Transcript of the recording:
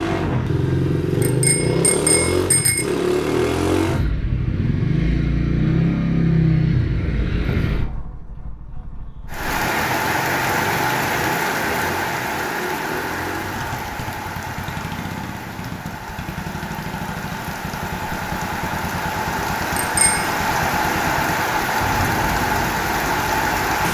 (no speech)